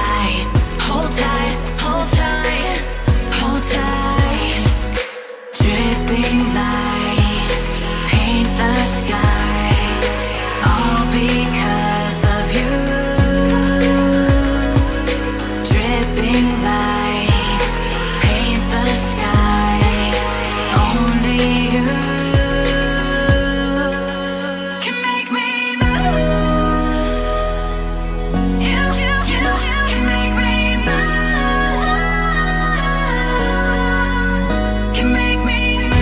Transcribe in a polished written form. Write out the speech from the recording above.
Hold tight, hold tight, hold tight. Dripping lights paint the skies, all because of you. Dripping lights paint the skies, only you can make me move. You can make me move. Can make me